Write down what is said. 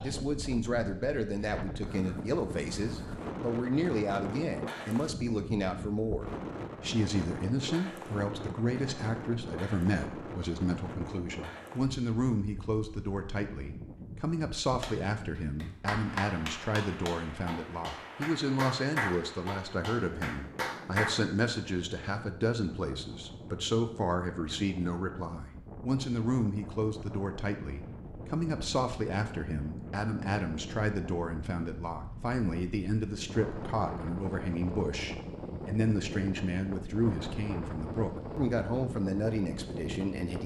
This wood seems rather better than that we took in at Yellow Faces, but we're nearly out again and must be looking out for more. She is either innocent or else the greatest actress I'd ever met, was his mental conclusion. Once in the room, he closed the door tightly. Coming up softly after him, Adam Adams tried the door and found it locked. He was in Los Angeles the last I heard of him. I have sent messages to 6 places, but so far have received no reply. Once in the room, he closed the door tightly. Coming up softly after him, Adam Adams tried the door and found it locked. Finally, the end of the strip caught on an overhanging bush, and then the strange man withdrew his cane from the brook. We got home from the nutting expedition and had